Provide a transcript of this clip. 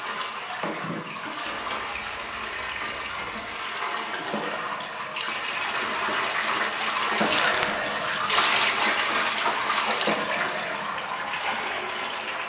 (no speech)